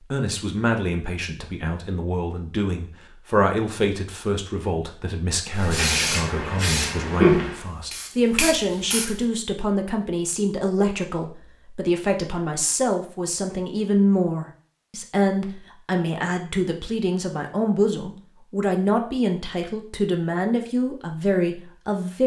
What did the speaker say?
Ernest was madly impatient to be out in the world and doing, for our ill-fated first revolt that had miscarried in the Chicago colonies was ripening fast. The impression she produced upon the company seemed electrical, but the effect upon myself was something even more. And, I may add to the pleadings of my own bosom, would I not be entitled to demand of you a very